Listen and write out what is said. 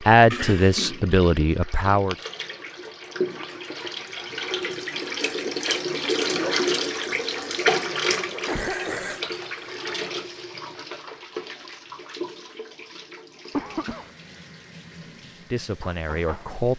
add to this ability a power. Disciplinary or cult